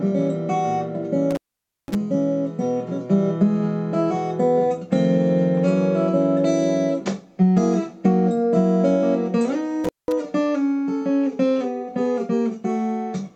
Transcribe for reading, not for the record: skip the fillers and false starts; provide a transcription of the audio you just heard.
(no speech)